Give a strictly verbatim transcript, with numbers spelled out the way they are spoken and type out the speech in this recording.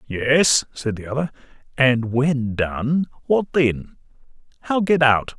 "Yes," said the other. "And when done, what then? How get out?"